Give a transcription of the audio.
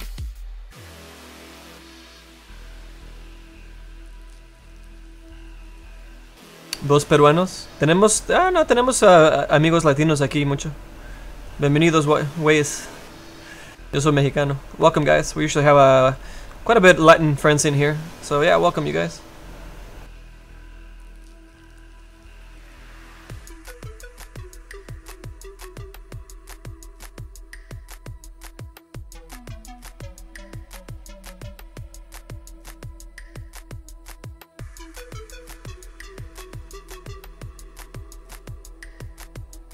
Dos peruanos. Tenemos... no, tenemos amigos latinos aquí mucho. Bienvenidos, güeyes. Yo soy mexicano. Welcome, guys. We usually have quite a bit Latin friends in here. So yeah, welcome, you guys.